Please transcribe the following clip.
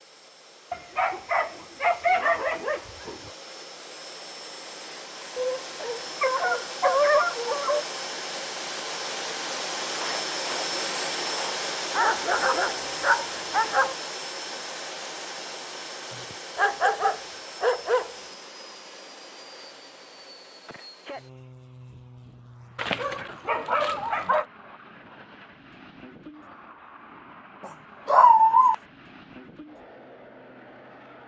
(no speech)